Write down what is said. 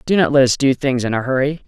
Do not let us do things in a hurry.